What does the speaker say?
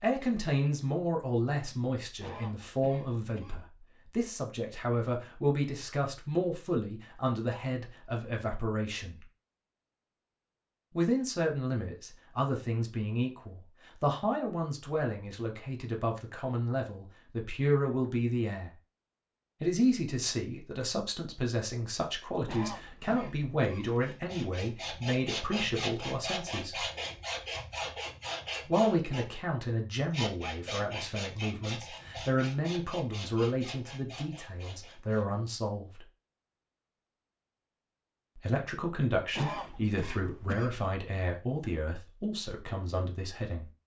Air contains more or less moisture in the form of vapor. This subject, however, will be discussed more fully under the head of evaporation. Within certain limits, other things being equal, the higher one's dwelling is located above the common level, the purer will be the air. It is easy to see that a substance possessing such qualities cannot be weighed or in any way made appreciable to our senses. While we can account in a general way for atmospheric movements, there are many problems relating to the details that are unsolved. Electrical conduction, either through rarefied air or the earth, also comes under this heading.